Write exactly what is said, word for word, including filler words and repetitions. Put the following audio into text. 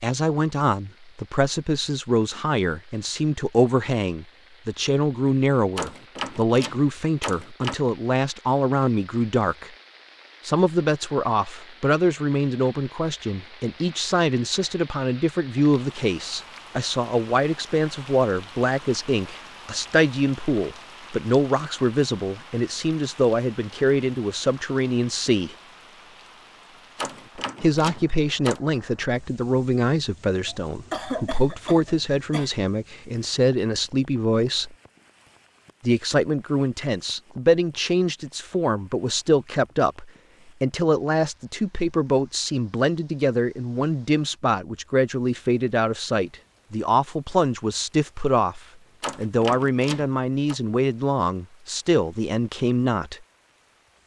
As I went on, the precipices rose higher and seemed to overhang. The channel grew narrower. The light grew fainter, until at last all around me grew dark. Some of the bets were off, but others remained an open question, and each side insisted upon a different view of the case. I saw a wide expanse of water, black as ink, a Stygian pool, but no rocks were visible, and it seemed as though I had been carried into a subterranean sea. His occupation at length attracted the roving eyes of Featherstone, who poked forth his head from his hammock and said in a sleepy voice, The excitement grew intense. The betting changed its form, but was still kept up, until at last the two paper boats seemed blended together in one dim spot which gradually faded out of sight. The awful plunge was stiff put off, and though I remained on my knees and waited long, still the end came not.